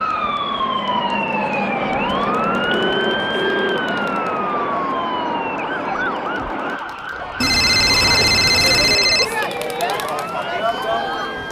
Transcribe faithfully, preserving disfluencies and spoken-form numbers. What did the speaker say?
(no speech)